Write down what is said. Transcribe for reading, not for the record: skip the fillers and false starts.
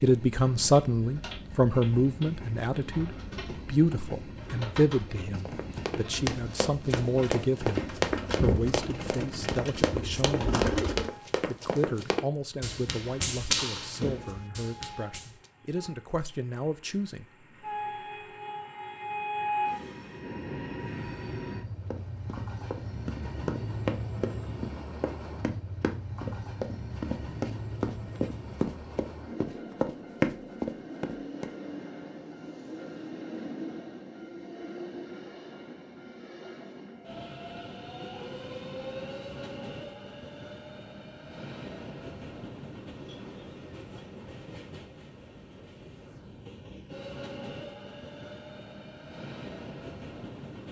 It had become suddenly, from her movement and attitude, beautiful and vivid to him that she had something more to give him. Her wasted face delicately shone in it. It glittered almost as with the white luster of silver in her expression. It isn't a question now of choosing.